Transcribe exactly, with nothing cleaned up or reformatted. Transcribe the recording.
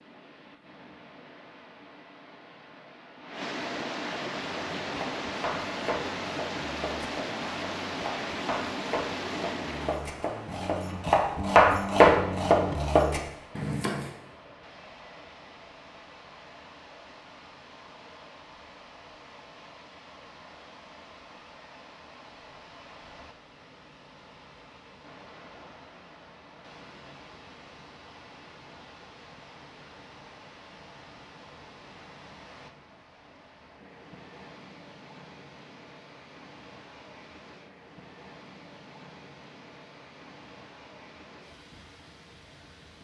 (no speech)